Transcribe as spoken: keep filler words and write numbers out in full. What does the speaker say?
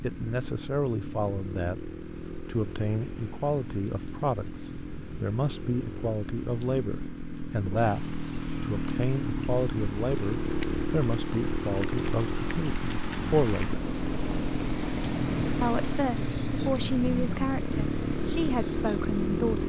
It necessarily followed that to obtain equality of products, there must be equality of labor, and that to obtain equality of labor, there must be equality of facilities for labor. How at first, before she knew his character, she had spoken and thought